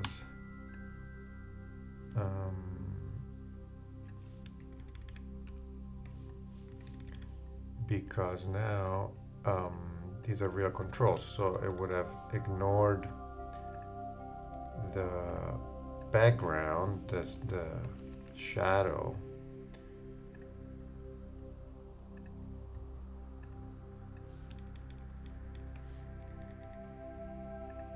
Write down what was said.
because now these are real controls, so it would have ignored the background, that's the shadow.